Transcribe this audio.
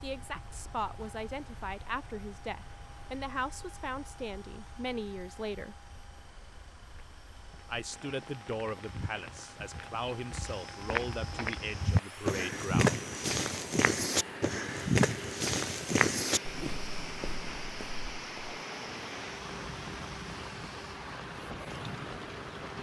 The exact spot was identified after his death, and the house was found standing many years later. I stood at the door of the palace as Clow himself rolled up to the edge of the parade ground.